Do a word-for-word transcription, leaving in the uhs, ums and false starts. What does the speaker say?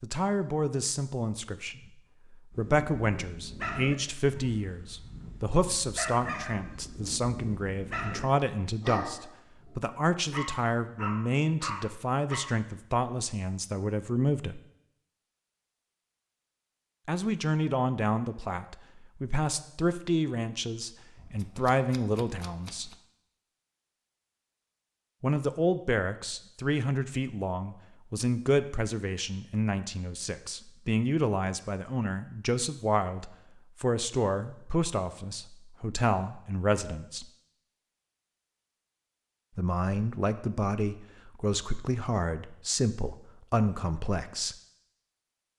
The tire bore this simple inscription: Rebecca Winters, aged fifty years. The hoofs of stock tramped the sunken grave and trod it into dust, but the arch of the tire remained to defy the strength of thoughtless hands that would have removed it. As we journeyed on down the Platte, we passed thrifty ranches and thriving little towns. One of the old barracks, three hundred feet long, was in good preservation in nineteen oh six, being utilized by the owner, Joseph Wild, for a store, post office, hotel, and residence. The mind, like the body, grows quickly hard, simple, uncomplex.